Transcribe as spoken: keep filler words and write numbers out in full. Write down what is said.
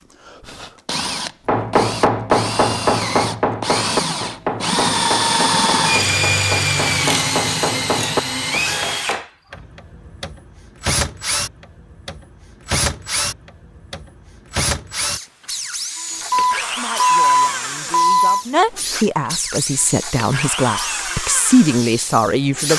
Governor? He asked as he set down his glass. Exceedingly sorry you should have